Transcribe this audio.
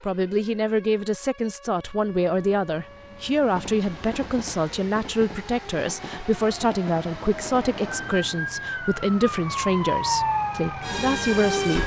Probably he never gave it a second's thought one way or the other. Hereafter you had better consult your natural protectors before starting out on quixotic excursions with indifferent strangers. As you were asleep,